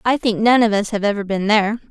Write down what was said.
I think none of us have ever been there.